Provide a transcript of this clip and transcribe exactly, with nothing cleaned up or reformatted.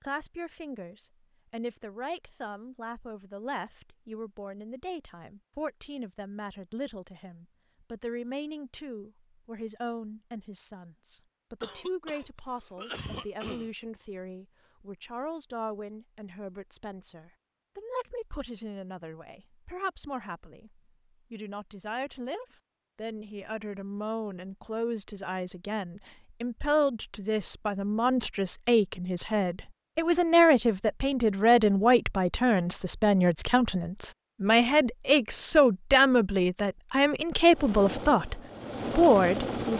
Clasp your fingers, and if the right thumb lap over the left, you were born in the daytime. Fourteen of them mattered little to him, but the remaining two were his own and his son's. But the two great apostles of the evolution theory were Charles Darwin and Herbert Spencer. Then let me put it in another way, perhaps more happily. You do not desire to live? Then he uttered a moan and closed his eyes again, impelled to this by the monstrous ache in his head. It was a narrative that painted red and white by turns the Spaniard's countenance. My head aches so damnably that I am incapable of thought. Bored, with